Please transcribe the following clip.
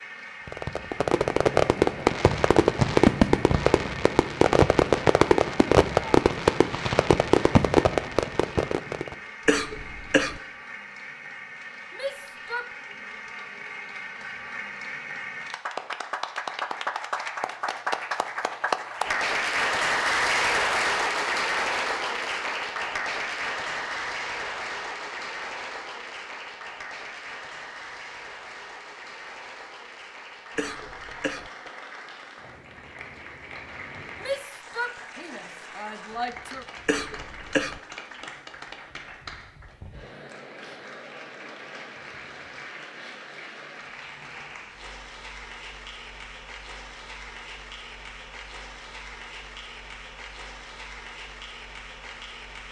I'd like to...